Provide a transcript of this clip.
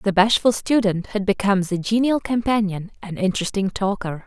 The bashful student had become the genial companion and interesting talker.